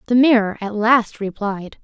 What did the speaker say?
The mirror at last replied,